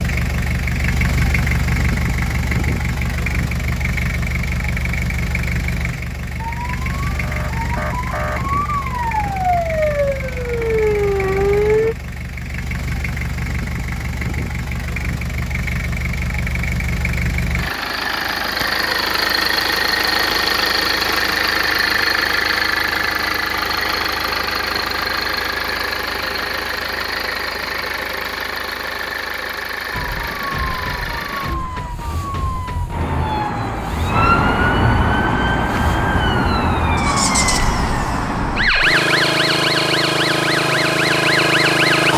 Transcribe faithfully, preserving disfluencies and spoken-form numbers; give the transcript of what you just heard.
(no speech)